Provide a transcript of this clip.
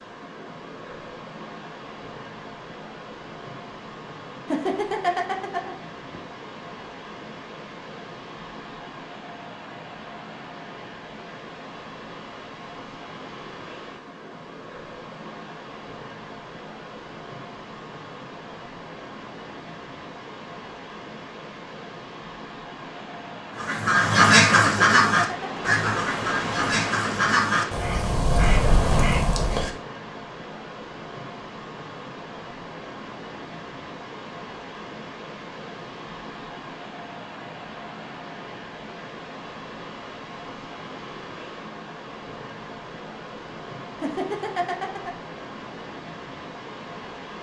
(no speech)